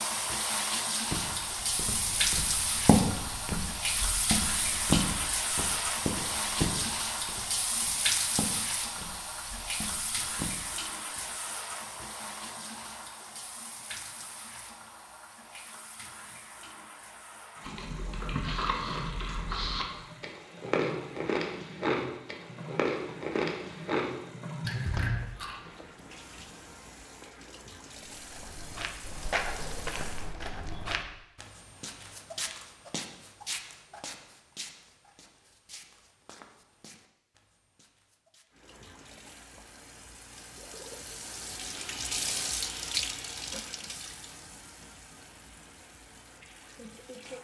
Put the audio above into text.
(no speech)